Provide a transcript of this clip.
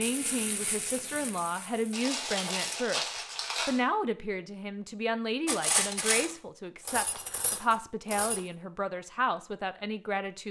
maintained with his sister-in-law had amused Brandon at first, but now it appeared to him to be unladylike and ungraceful to accept of hospitality in her brother's house without any gratitude